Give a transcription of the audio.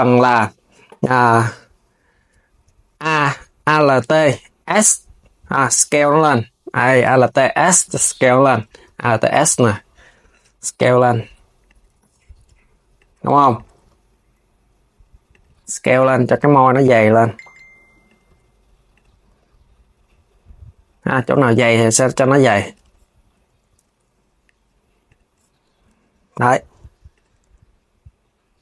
bằng là ALT S scale lên. ALT S scale lên. ALT S nè, scale lên, đúng không? Scale lên cho cái môi nó dày lên. Chỗ nào dày thì sẽ cho nó dày. Đấy.